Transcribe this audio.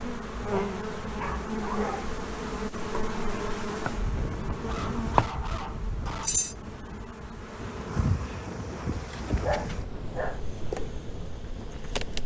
(no speech)